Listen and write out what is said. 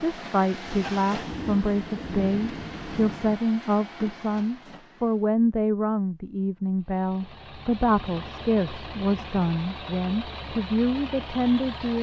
Despite his laugh from break of day Till setting of the sun, For when they rung the evening bell The battle scarce was done, When, to view the tender bier.